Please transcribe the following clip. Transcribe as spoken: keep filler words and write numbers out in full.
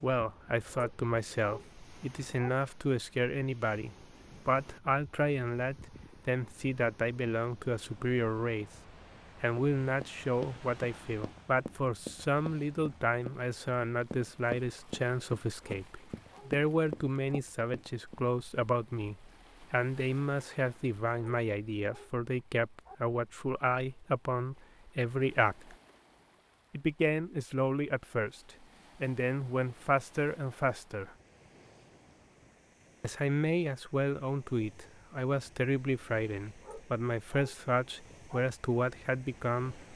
Well, I thought to myself, it is enough to scare anybody, but I'll try and let them see that I belong to a superior race, and will not show what I feel. But for some little time I saw not the slightest chance of escape. There were too many savages close about me, and they must have divined my ideas, for they kept a watchful eye upon every act. It began slowly at first, and then went faster and faster. As I may as well own to it, I was terribly frightened, but my first thoughts were as to what had become